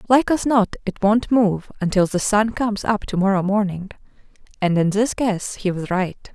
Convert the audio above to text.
Like as not, it won't move until the sun comes up tomorrow morning. And in this guess he was right.